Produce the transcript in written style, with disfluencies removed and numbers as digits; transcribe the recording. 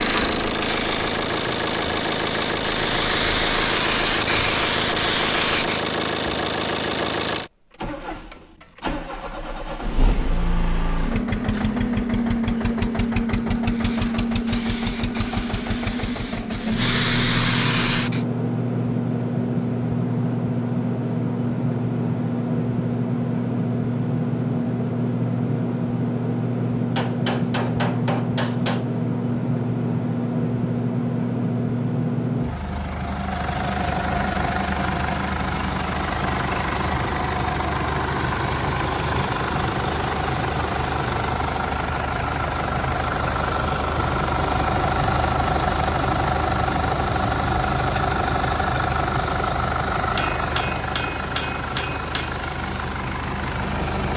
(no speech)